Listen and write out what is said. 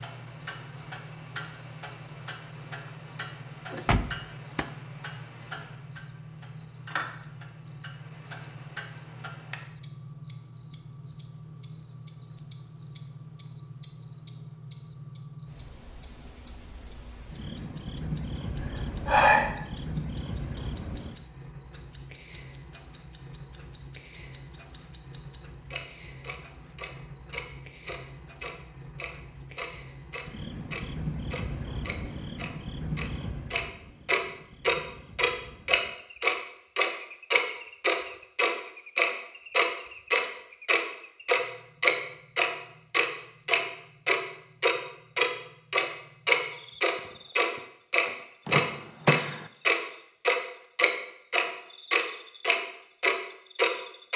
(no speech)